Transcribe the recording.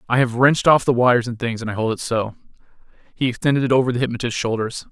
I have wrenched off the wires and things, and I hold it so. He extended it over the hypnotist's shoulders.